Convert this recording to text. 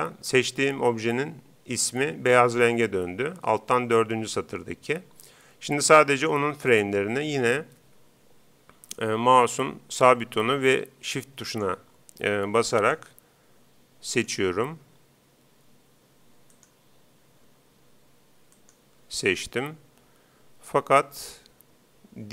seçtiğim objenin ismi beyaz renge döndü. Alttan 4. satırdaki. Şimdi sadece onun frame'lerini yine mouse'un sağ butonu ve shift tuşuna basarak seçiyorum. Seçtim. Fakat